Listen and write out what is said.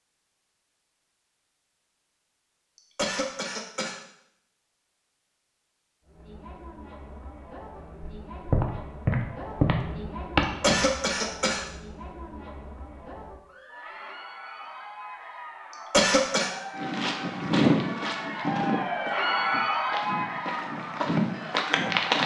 (no speech)